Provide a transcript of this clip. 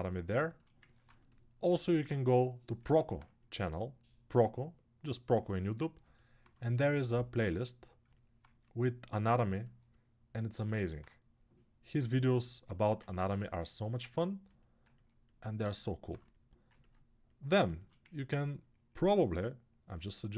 bottom it there. Also, you can go to Proko channel, Proko, just Proko in YouTube, and there is a playlist with anatomy, and it's amazing. His videos about anatomy are so much fun, and they are so cool. Then you can probably, I'm just suggesting,